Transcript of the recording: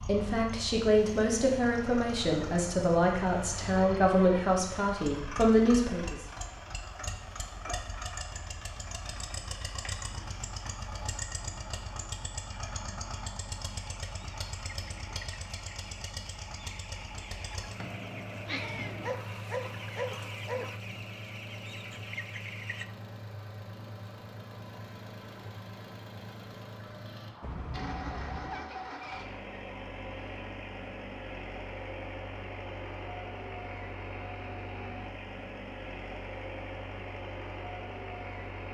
In fact, she gleaned most of her information as to the Leichhardt's town government house party from the newspapers.